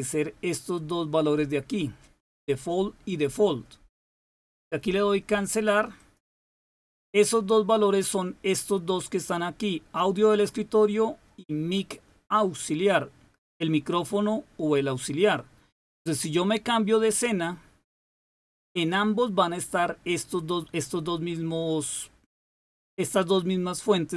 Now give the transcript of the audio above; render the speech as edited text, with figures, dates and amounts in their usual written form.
ser estos dos valores de aquí, default y default. Aquí le doy cancelar. Esos dos valores son estos dos que están aquí, audio del escritorio y mic auxiliar, el micrófono o el auxiliar. Entonces si yo me cambio de escena, en ambos van a estar estas dos mismas fuentes